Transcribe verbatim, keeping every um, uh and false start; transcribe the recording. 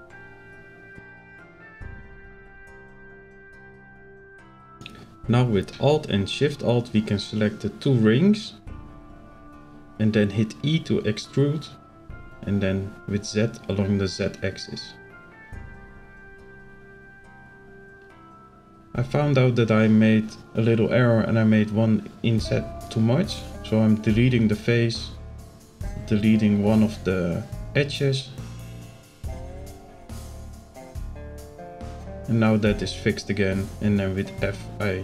Now with Alt and Shift Alt we can select the two rings and then hit E to extrude, and then with Z along the Z axis. I found out that I made a little error and I made one inset too much, so I'm deleting the face, deleting one of the edges. And now that is fixed again, and then with F I